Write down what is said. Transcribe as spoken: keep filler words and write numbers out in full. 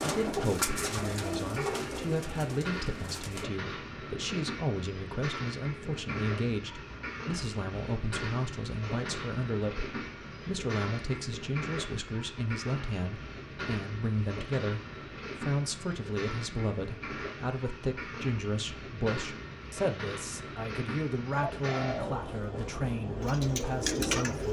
In poultry, Mary goes on, to have had Lady Tipmance to meet you, but she is always in request and is unfortunately engaged. Missus Lamel opens her nostrils and bites her underlip. Mister Lamel takes his gingerous whiskers in his left hand, and, bringing them together, frowns furtively at his beloved. Out of a thick, gingerous bush. Said this, I could hear the rattle and clatter of the train running past the sunflower.